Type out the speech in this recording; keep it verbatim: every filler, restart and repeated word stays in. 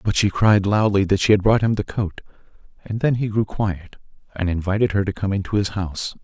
but she cried loudly that she had brought him the coat, and then he grew quiet and invited her to come into his house